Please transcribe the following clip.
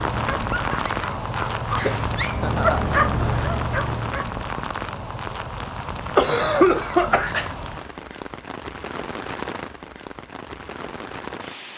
(no speech)